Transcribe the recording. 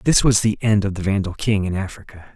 This was the end of the Vandal king in Africa.